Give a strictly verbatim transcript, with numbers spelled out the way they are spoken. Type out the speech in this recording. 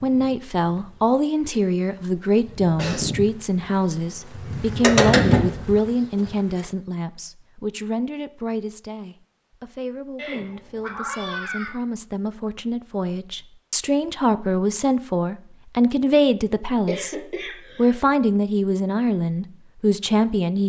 When night fell, all the interior of the great dome, streets and houses, became lighted with brilliant incandescent lamps, which rendered it bright as day. A favorable wind filled the sails and promised them a fortunate voyage. A strange harper was sent for and conveyed to the palace, where, finding that he was in Ireland, whose champion he